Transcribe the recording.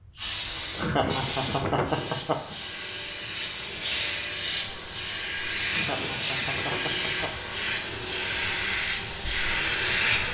(no speech)